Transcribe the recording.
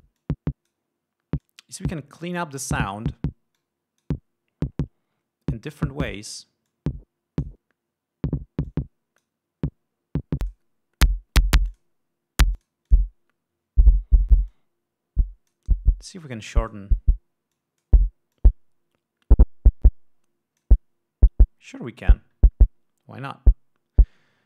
is we can clean up the sound in different ways. See if we can shorten. Sure we can. Why not?